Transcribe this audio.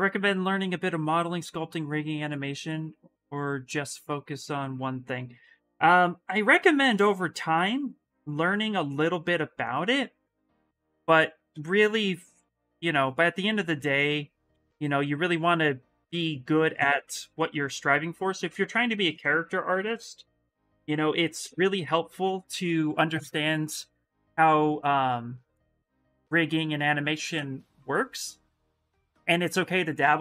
Recommend learning a bit of modeling, sculpting, rigging, animation, or just focus on one thing? I recommend over time learning a little bit about it, but really, but at the end of the day, you really want to be good at what you're striving for. So if you're trying to be a character artist, it's really helpful to understand how rigging and animation works. And it's okay to dabble